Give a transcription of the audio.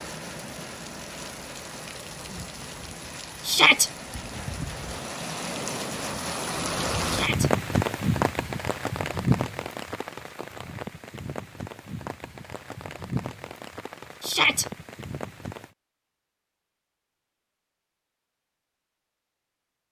Shit! Shit! Shit!